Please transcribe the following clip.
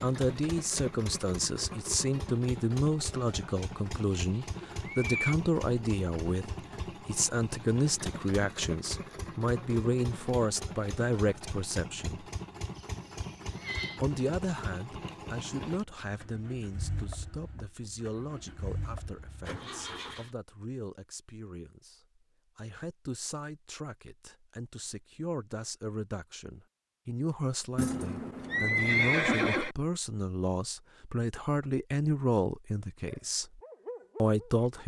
Under these circumstances, it seemed to me the most logical conclusion that the counter-idea with its antagonistic reactions might be reinforced by direct perception. On the other hand, I should not have the means to stop the physiological after-effects of that real experience. I had to sidetrack it and to secure thus a reduction. He knew her slightly, and the emotion of personal loss played hardly any role in the case. So I told